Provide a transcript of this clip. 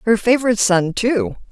Her favorite son, too.